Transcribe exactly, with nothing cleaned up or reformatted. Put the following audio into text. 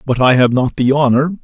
but I have not the honor.